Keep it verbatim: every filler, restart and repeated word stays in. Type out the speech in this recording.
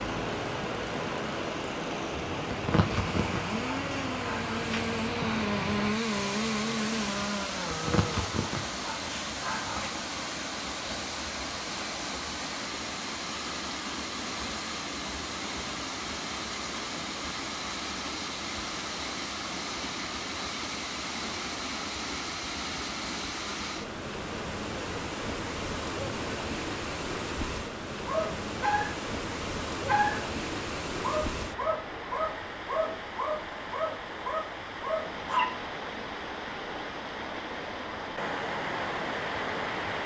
(no speech)